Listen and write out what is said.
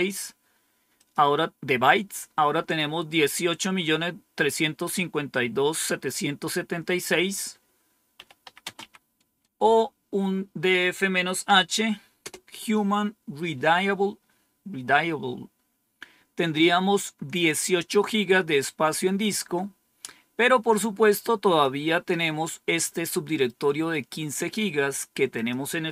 ahora de bytes, ahora tenemos 18.352.776 o un df-h human readable, tendríamos 18 GB de espacio en disco, pero por supuesto todavía tenemos este subdirectorio de 15 GB que tenemos en el